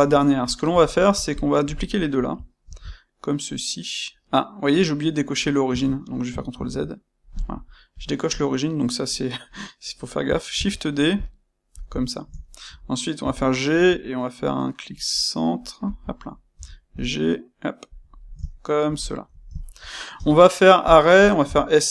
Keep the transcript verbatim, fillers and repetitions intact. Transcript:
La dernière, ce que l'on va faire, c'est qu'on va dupliquer les deux là, comme ceci. Ah, vous voyez, j'ai oublié de décocher l'origine, donc je vais faire contrôle Z. Voilà. Je décoche l'origine, donc ça c'est... il faut faire gaffe. Shift D, comme ça. Ensuite, on va faire G, et on va faire un clic centre, hop là. G, hop, comme cela. On va faire arrêt, on va faire S